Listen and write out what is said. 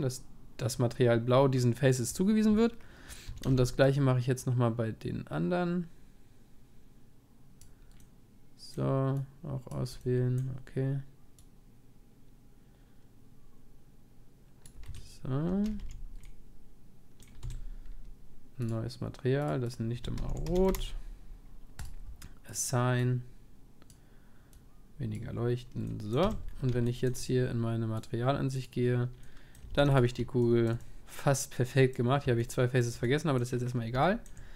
dass das Material Blau diesen Faces zugewiesen wird. Und das gleiche mache ich jetzt nochmal bei den anderen. So, auch auswählen, okay. So. Neues Material, das ist nicht immer rot. Assign. Weniger leuchten. So, und wenn ich jetzt hier in meine Materialansicht gehe, dann habe ich die Kugel fast perfekt gemacht. Hier habe ich 2 Faces vergessen, aber das ist jetzt erstmal egal.